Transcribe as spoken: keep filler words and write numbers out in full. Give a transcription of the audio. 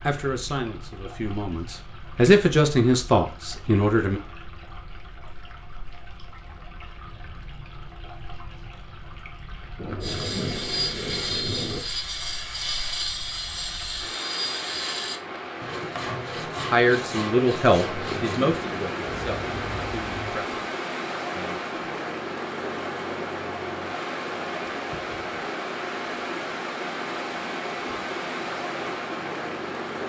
After a silence of a few moments, as if adjusting his thoughts in order to hired some little help, did most of the work himself, including the press.